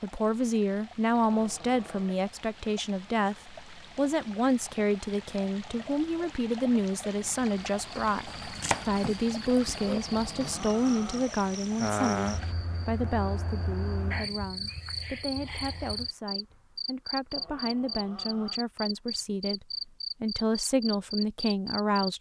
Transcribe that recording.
The poor vizier, now almost dead from the expectation of death, was at once carried to the king, to whom he repeated the news that his son had just brought. Decided these Blueskins must have stolen into the garden one Sunday. By the bells the Boolooroo had rung, but they had kept out of sight, and crept up behind the bench on which our friends were seated, until a signal from the king aroused